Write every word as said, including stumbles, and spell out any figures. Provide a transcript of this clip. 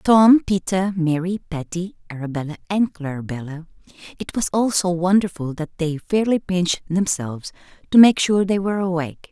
Tom, Peter, Mary, Patty, Arabella, and Clarabella. It was all so wonderful that they fairly pinched themselves to make sure they were awake.